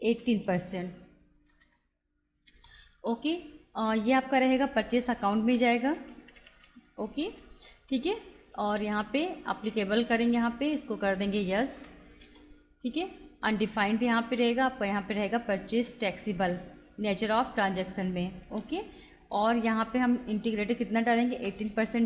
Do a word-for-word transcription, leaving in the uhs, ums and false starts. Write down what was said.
Eighteen percent. Okay, ये आपका रहेगा परचेस अकाउंट में जाएगा। ओके ठीक है, और यहाँ पे अप्लीकेबल करेंगे, यहाँ पे इसको कर देंगे यस। ठीक है, अनडिफाइंड भी यहाँ पे रहेगा आपका, यहाँ पे रहेगा purchase taxable nature of transaction में। ओके, और यहाँ पे हम इंटीग्रेटेड कितना डालेंगे, एटीन परसेंट